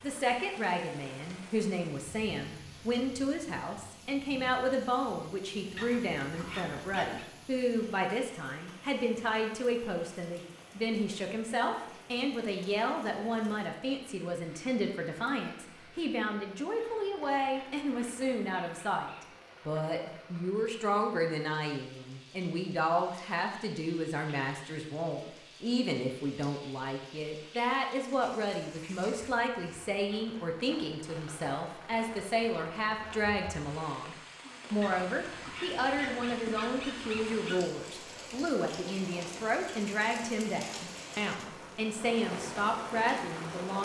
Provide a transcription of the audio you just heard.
The second ragged man, whose name was Sam, went into his house and came out with a bone which he threw down in front of Ruddy, who, by this time, had been tied to a post in the... Then he shook himself, and with a yell that one might have fancied was intended for defiance, he bounded joyfully away and was soon out of sight. But you're stronger than I am, and we dogs have to do as our masters want, even if we don't like it. That is what Ruddy was most likely saying or thinking to himself as the sailor half dragged him along. Moreover, he uttered one of his own peculiar roars, flew at the Indian's throat, and dragged him down. And Sam stopped rattling the long